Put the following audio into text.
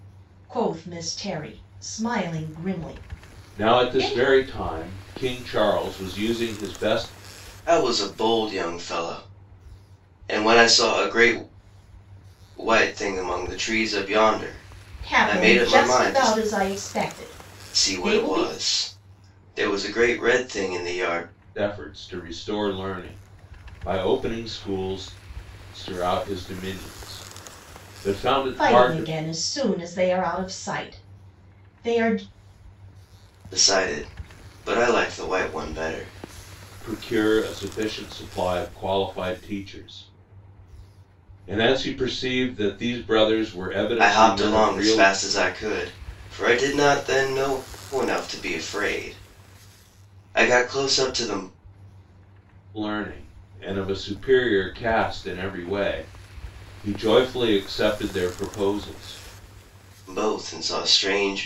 quoth Miss Terry, smiling grimly. Now at this very time, King Charles was using his best. I was a bold young fellow, and when I saw a great white thing among the trees up yonder, I made up my mind just about as I expected. See what it was. There was a great red thing in the yard. Efforts to restore learning by opening schools throughout his dominions, but found it hard to again as soon as they are out of sight. They are decided, but I like the white one better. Procure a sufficient supply of qualified teachers. And as he perceived that these brothers were evidently I hopped along as fast as I could, for I did not then know enough to be afraid. I got close up to them. Learning, and of a superior caste in every way, he joyfully accepted their proposals. Both and saw strange